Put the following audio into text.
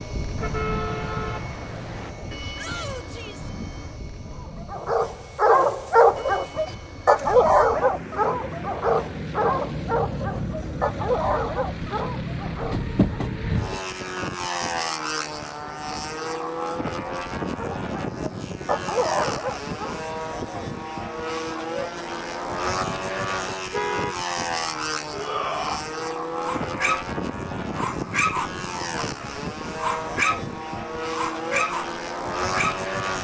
(no speech)